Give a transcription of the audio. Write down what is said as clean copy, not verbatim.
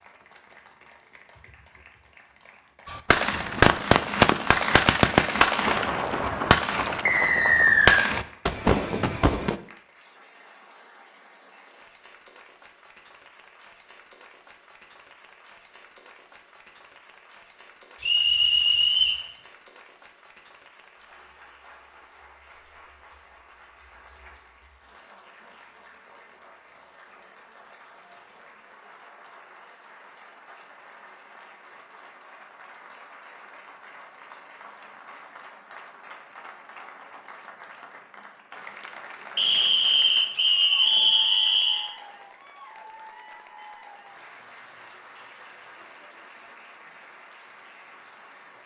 (no speech)